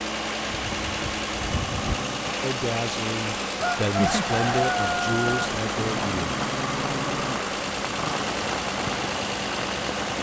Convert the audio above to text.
so dazzling than the splendor of jewels at their ears.